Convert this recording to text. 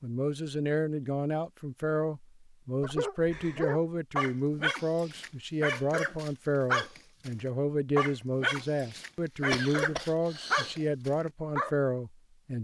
When Moses and Aaron had gone out from Pharaoh, Moses prayed to Jehovah to remove the frogs which he had brought upon Pharaoh, and Jehovah did as Moses asked.